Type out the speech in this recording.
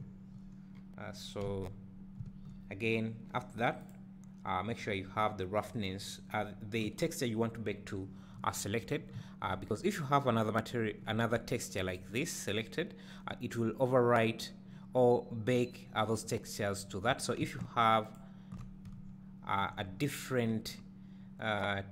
So again, after that, make sure you have the roughness, the texture you want to bake to are selected, because if you have another texture like this selected, it will overwrite or bake those textures to that. So if you have a different